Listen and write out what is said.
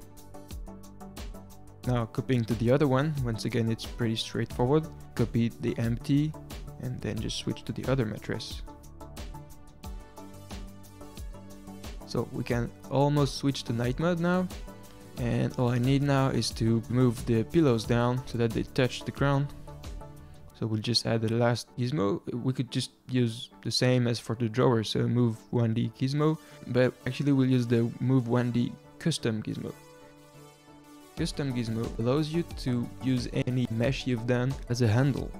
Now copying to the other one, once again it's pretty straightforward. Copy the empty and then just switch to the other mattress. So we can almost switch to night mode now. And all I need now is to move the pillows down so that they touch the ground. So we'll just add the last gizmo. We could just use the same as for the drawer, so move 1D gizmo, but actually we'll use the move 1D custom gizmo. Custom gizmo allows you to use any mesh you've done as a handle.